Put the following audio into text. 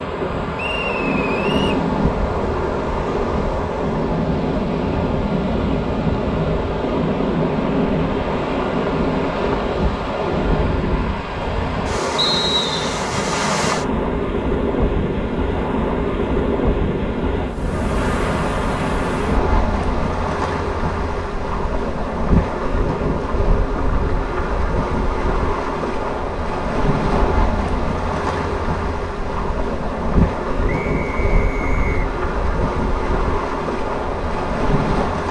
(no speech)